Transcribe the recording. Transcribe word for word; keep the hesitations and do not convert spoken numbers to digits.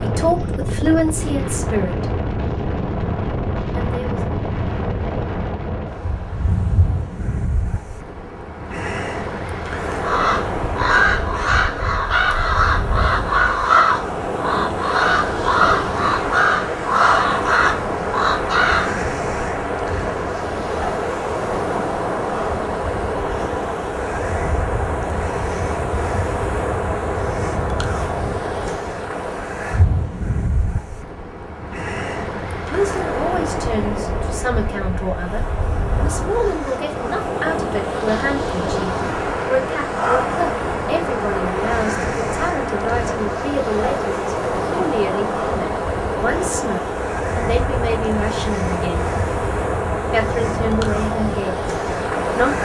He talked with fluency and spirit. And there was turns to some account or other, Miss Morland will get enough out of it for a handkerchief, for a cap, or a cloak. Everybody allows that the talent of writing agreeable letters is peculiarly female. One smoke, and then we may be rational again. Catherine turned away her head. Not